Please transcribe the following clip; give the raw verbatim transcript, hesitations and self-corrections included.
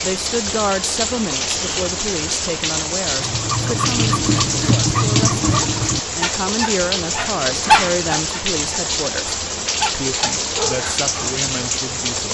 They stood guard several minutes before the police, taken unawares, could summons police force to arrest them and commandeer enough cars to carry them to police headquarters. That such women should be